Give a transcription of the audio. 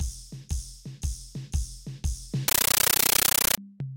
(no speech)